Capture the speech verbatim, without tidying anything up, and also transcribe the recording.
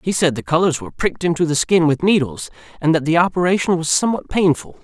He said the colors were pricked into the skin with needles and that the operation was somewhat painful.